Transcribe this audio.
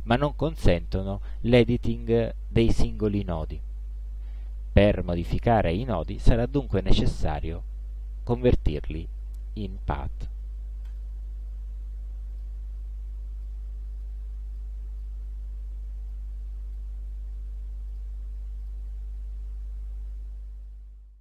ma non consentono l'editing dei singoli nodi. Per modificare i nodi sarà dunque necessario convertirli in path.